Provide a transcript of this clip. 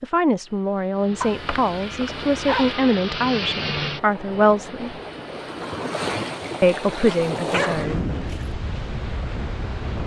The finest memorial in St. Paul's is to a certain eminent Irishman, Arthur Wellesley. Cake or pudding at dessert.